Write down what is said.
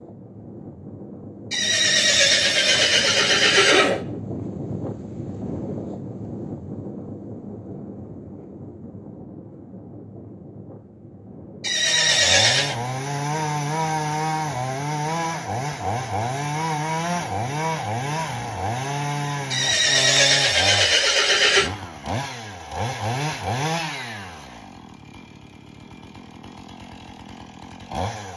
(no speech)